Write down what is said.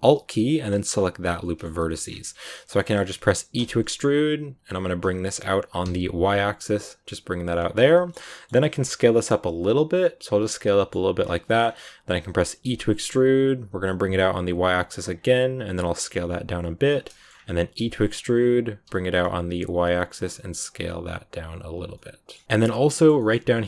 Alt key and then select that loop of vertices. So I can now just press E to extrude, and I'm going to bring this out on the y-axis, just bring that out there. Then I can scale this up a little bit, so I'll just scale up a little bit like that. Then I can press E to extrude, we're going to bring it out on the y-axis again, and then I'll scale that down a bit. And then E to extrude, bring it out on the y-axis and scale that down a little bit. And then also right down